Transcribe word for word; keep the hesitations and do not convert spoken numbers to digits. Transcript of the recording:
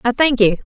Uh, thank you.